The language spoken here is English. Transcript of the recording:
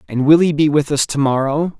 And will he be with us tomorrow?